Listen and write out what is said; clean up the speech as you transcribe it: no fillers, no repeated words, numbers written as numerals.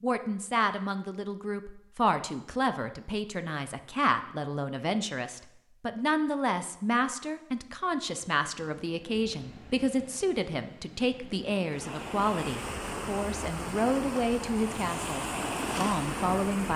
Wharton sat among the little group, far too clever to patronize a cat, let alone a venturist, but nonetheless master and conscious master of the occasion, because it suited him to take the airs of equality, horse, and rode away to his castle, Tom following by